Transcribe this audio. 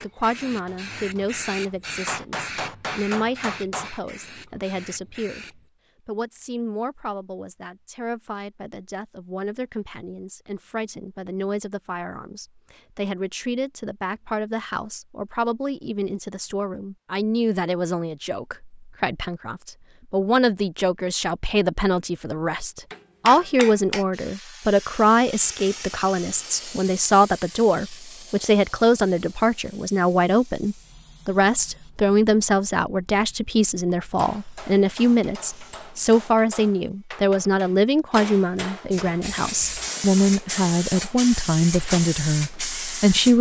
The quadrumana gave no sign of existence, and it might have been supposed that they had disappeared. But what seemed more probable was that, terrified by the death of one of their companions and frightened by the noise of the firearms, they had retreated to the back part of the house, or probably even into the storeroom. "I knew that it was only a joke," cried Pencroft, "but one of the jokers shall pay the penalty for the rest." All here was in order, but a cry escaped the colonists when they saw that the door, which they had closed on their departure, was now wide open. The rest, throwing themselves out, were dashed to pieces in their fall, and in a few minutes, so far as they knew, there was not a living quadrumana in Granite House. Woman had at one time befriended her, and she